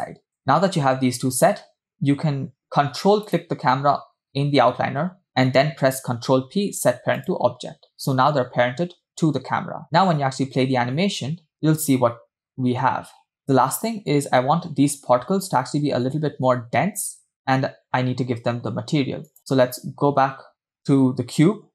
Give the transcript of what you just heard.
side. Now that you have these two set, you can control click the camera in the outliner and then press Ctrl P, set parent to object. So now they're parented to the camera. Now when you actually play the animation, you'll see what we have. The last thing is I want these particles to actually be a little bit more dense and I need to give them the material. So let's go back to the cube